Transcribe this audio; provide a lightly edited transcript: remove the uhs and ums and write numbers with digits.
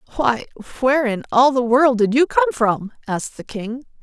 "Why, where in all the world did you come from?" asked the king.